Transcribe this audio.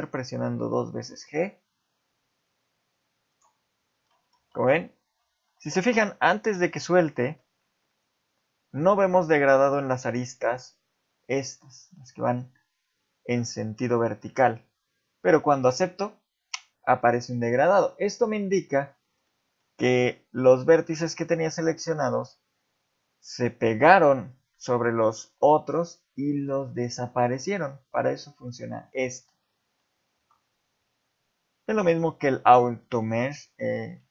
presionando 2 veces G. Como ven, si se fijan, antes de que suelte, no vemos degradado en las aristas estas, las que van en sentido vertical. Pero cuando acepto, aparece un degradado. Esto me indica que los vértices que tenía seleccionados se pegaron sobre los otros y los desaparecieron. Para eso funciona esto. Es lo mismo que el Auto Mesh.